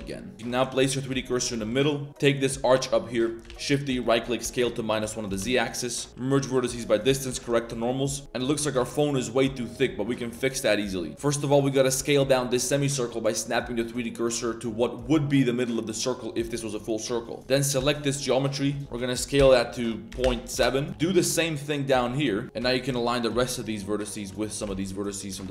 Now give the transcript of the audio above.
again. You can now place your 3D cursor in the middle, take this arch up here, shift D, right click, scale to -1 of the z-axis, merge vertices by distance, correct to normals, and it looks like our phone is way too thick, but we can fix that easily. First of all, we gotta scale down this semicircle by snapping the 3D cursor to what would be the middle of the circle if this was a full circle. Then select this geometry, we're gonna scale that to 0.7, do the same thing down here, and now you can align the rest of these vertices with some of these vertices from